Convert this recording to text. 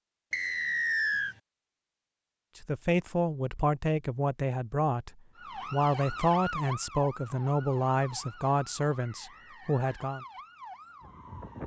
The faithful would partake of what they had brought, while they thought and spoke of the noble lives of God's servants who had gone.